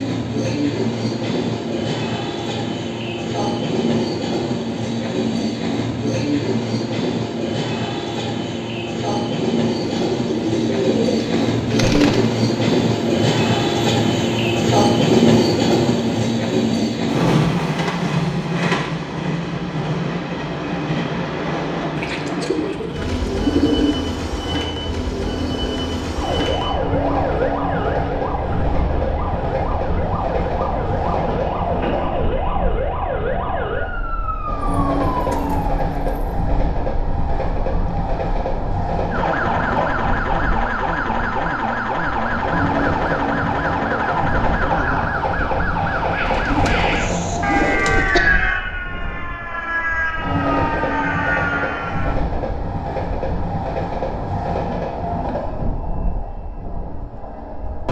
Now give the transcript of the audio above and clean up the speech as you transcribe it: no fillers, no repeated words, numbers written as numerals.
(no speech)